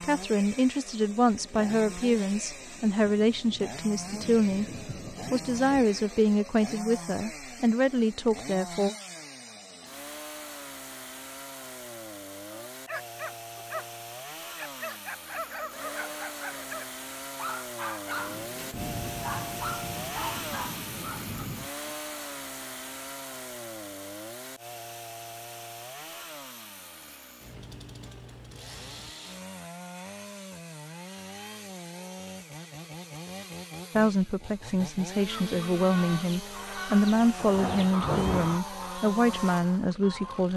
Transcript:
Catherine, interested at once by her appearance and her relationship to Mr. Tilney, was desirous of being acquainted with her, and readily took, therefore, thousand perplexing sensations overwhelming him, and the man followed him into the room, a white man, as Lucy called